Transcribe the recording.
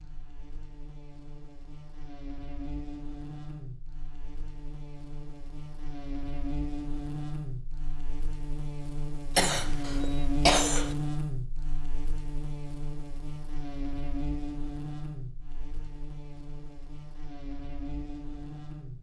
(no speech)